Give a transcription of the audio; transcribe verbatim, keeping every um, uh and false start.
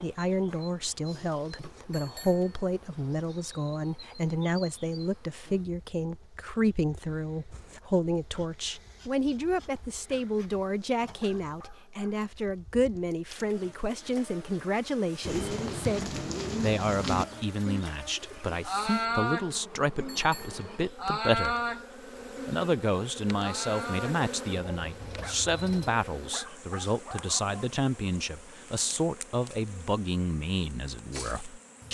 The iron door still held, but a whole plate of metal was gone, and now as they looked, a figure came creeping through, holding a torch. When he drew up at the stable door, Jack came out, and after a good many friendly questions and congratulations, said, "They are about evenly matched, but I think the little striped chap is a bit the better. Another ghost and myself made a match the other night. Seven battles, the result to decide the championship. A sort of a bugging main, as it were.